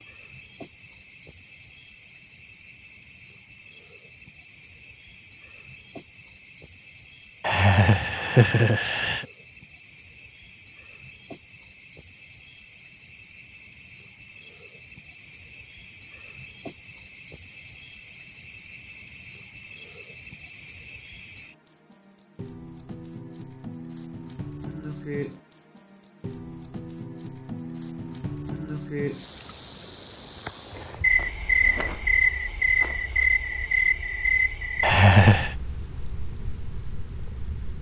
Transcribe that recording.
(no speech)